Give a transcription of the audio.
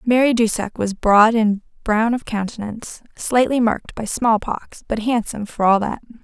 Mary Dusak was broad and brown of countenance, slightly marked by smallpox, but handsome for all that.